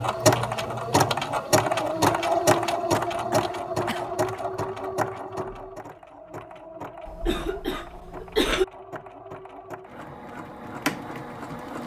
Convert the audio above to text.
(no speech)